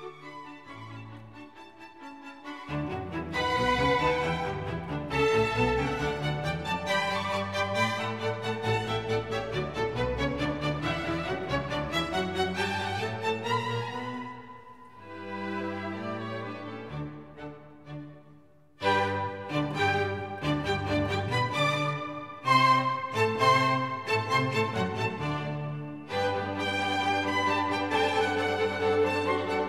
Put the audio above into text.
(no speech)